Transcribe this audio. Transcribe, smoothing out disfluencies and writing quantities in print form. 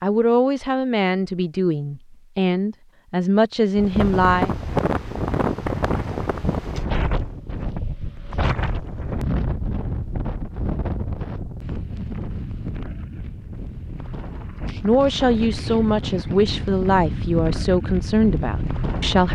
I would always have a man to be doing, and, as much as in him lie, nor shall you so much as wish for the life you are so concerned about. You shall